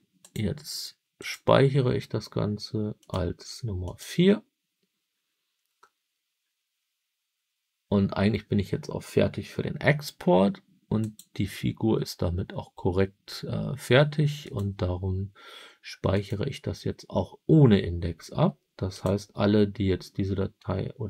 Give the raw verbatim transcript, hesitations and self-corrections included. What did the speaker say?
Jetzt speichere ich das Ganze als Nummer vier. Und eigentlich bin ich jetzt auch fertig für den Export. Und die Figur ist damit auch korrekt äh, fertig. Und darum speichere ich das jetzt auch ohne Index ab. Das heißt, alle, die jetzt diese Datei oder